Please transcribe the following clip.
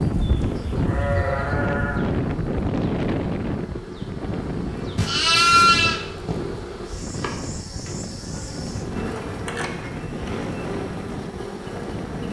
(no speech)